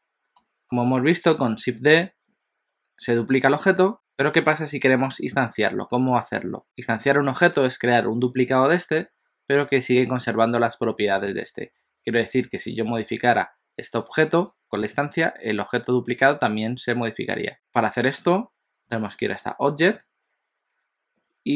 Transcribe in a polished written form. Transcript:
Como hemos visto, con Shift-D se duplica el objeto, pero ¿qué pasa si queremos instanciarlo? ¿Cómo hacerlo? Instanciar un objeto es crear un duplicado de este, pero que sigue conservando las propiedades de este. Quiero decir que si yo modificara este objeto con la instancia, el objeto duplicado también se modificaría. Para hacer esto, tenemos que ir a esta Object